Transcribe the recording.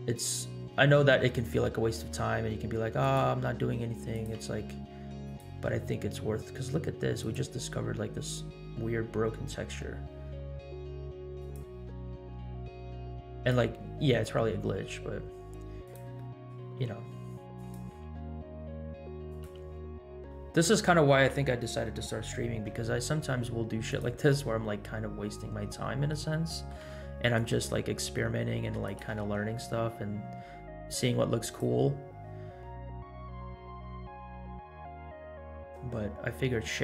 I know that it can feel like a waste of time, and you can be like, oh, I'm not doing anything. It's like, but I think it's worth, because look at this. We just discovered like this weird broken texture. And like, yeah, it's probably a glitch, but you know. This is kind of why I think I decided to start streaming, because I sometimes will do shit like this where I'm like kind of wasting my time in a sense. And I'm just like experimenting and like kind of learning stuff and seeing what looks cool. But I figured